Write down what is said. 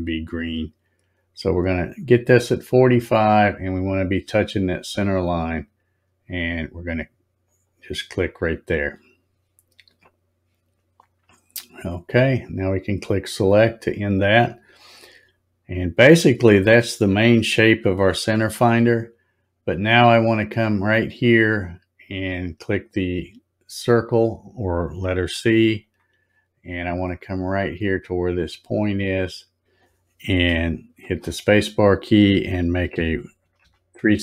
be green. So we're going to get this at 45, and we want to be touching that center line, and we're going to just click right there. Okay, now we can click select to end that. And basically that's the main shape of our center finder. But now I want to come right here and click the circle or letter C. And I want to come right here to where this point is and hit the spacebar key and make a